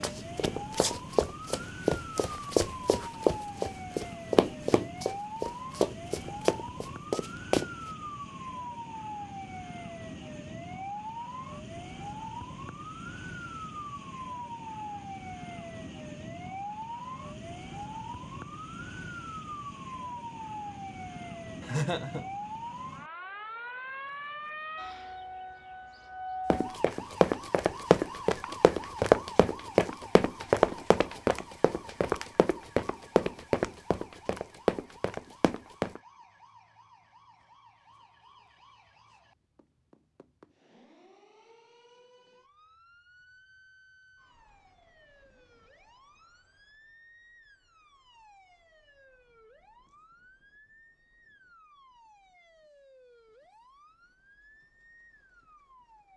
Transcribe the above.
(no speech)